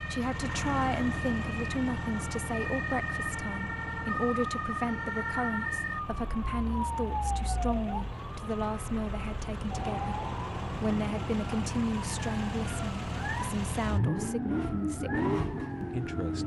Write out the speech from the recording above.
She had to try and think of little nothings to say all breakfast time in order to prevent the recurrence of her companion's thoughts too strongly to the last meal they had taken together, when there had been a continual strained listening for some sound or signal from the sick room. Interesting.